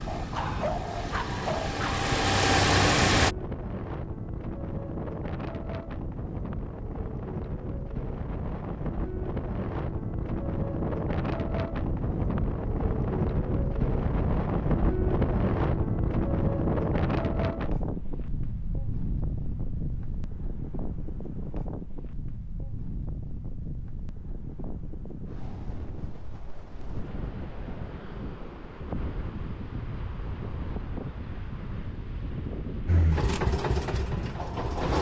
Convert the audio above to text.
(no speech)